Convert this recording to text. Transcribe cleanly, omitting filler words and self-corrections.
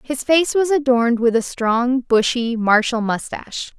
His face was adorned with a strong, bushy, martial mustache.